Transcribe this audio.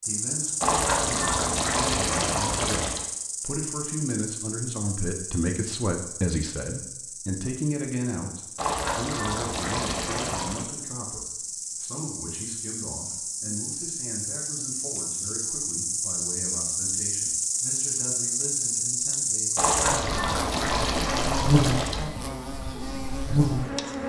He then put it for a few minutes under his armpit to make it sweat, as he said, and taking it again out, copper, some of which he skimmed off, and moved his hand backwards and forwards very quickly by way of ostentation. Mr. Dudley listened intently.